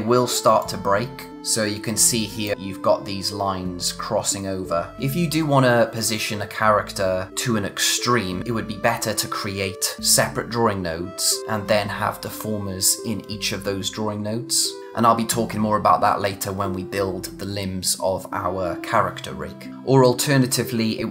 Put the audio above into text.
will start to break. So you can see here you've got these lines crossing over. If you do want to position a character to an extreme, it would be better to create separate drawing nodes and then have deformers in each of those drawing nodes. And I'll be talking more about that later when we build the limbs of our character rig. Or alternatively, it